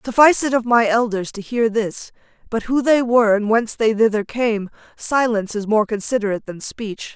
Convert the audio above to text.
Suffice it of my elders to hear this, but who they were and whence they thither came, silence is more considerate than speech.